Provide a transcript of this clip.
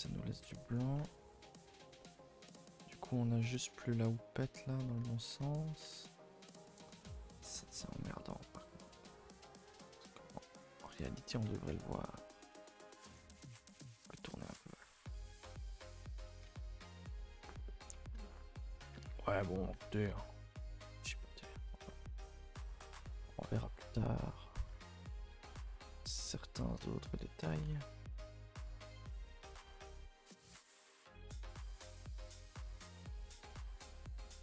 Ça nous laisse du blanc. Du coup on a juste plus la houppette là dans le bon sens. Ça c'est emmerdant par contre. En réalité on devrait le voir. On peut tourner un peu. Ouais bon écoutez. On verra plus tard certains autres détails.